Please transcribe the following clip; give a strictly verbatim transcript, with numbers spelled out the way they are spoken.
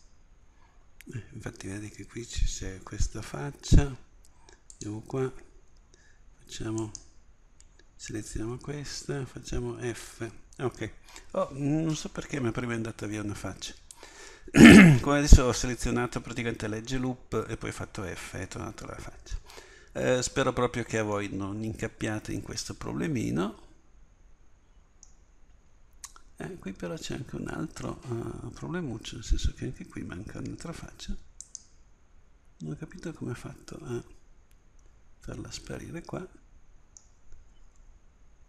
Infatti vedi che qui c'è questa faccia, andiamo qua, facciamo, selezioniamo questa, facciamo F, ok, oh, non so perché mi è prima andata via una faccia. Come adesso ho selezionato praticamente legge loop e poi fatto F e è tornato la faccia. Eh, spero proprio che a voi non incappiate in questo problemino. Eh, qui però c'è anche un altro uh, problemuccio, nel senso che anche qui manca un'altra faccia. Non ho capito come ha fatto a farla sparire qua.